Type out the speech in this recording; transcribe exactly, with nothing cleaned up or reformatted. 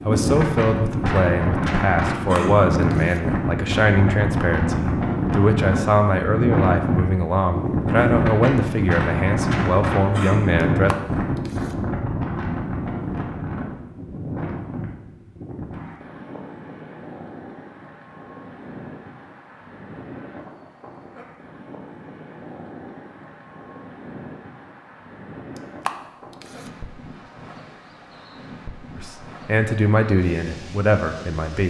I was so filled with the play and with the past, for it was, in a manner, like a shining transparency, through which I saw my earlier life moving along, and I don't know when the figure of a handsome, well-formed young man dressed and to do my duty in it, whatever it might be.